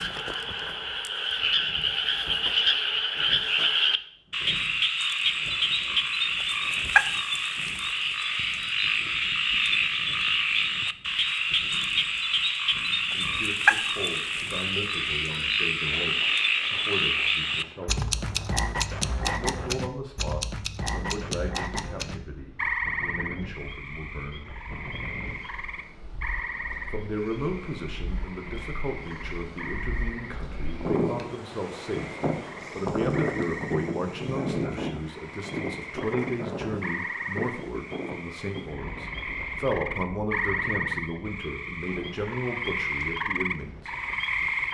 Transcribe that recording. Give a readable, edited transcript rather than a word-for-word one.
From their remote position and the difficult nature of the intervening country, they thought themselves safe, but a band of Iroquois marching on snowshoes a distance of 20 days' journey northward from the St. Lawrence fell upon one of their camps in the winter and made a general butchery of the inmates.